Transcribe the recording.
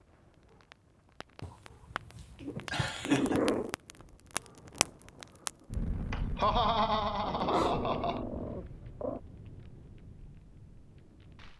(no speech)